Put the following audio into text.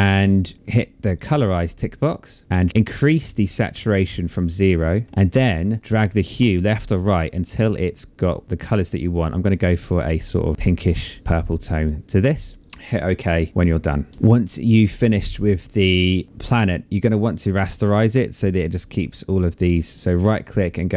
and hit the colorize tick box and increase the saturation from 0, and then drag the hue left or right until it's got the colors that you want. I'm going to go for a sort of pinkish purple tone to this. Hit OK when you're done. Once you've finished with the planet, you're going to want to rasterize it so that it just keeps all of these. So right click and go